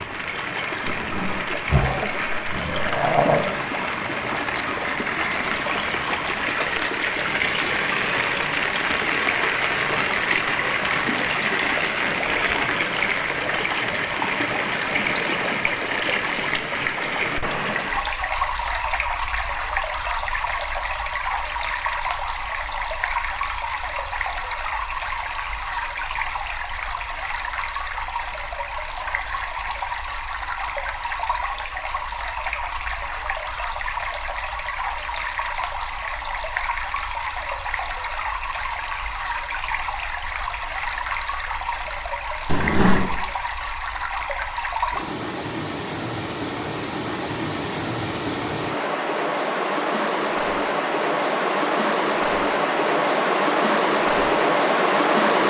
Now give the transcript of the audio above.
(no speech)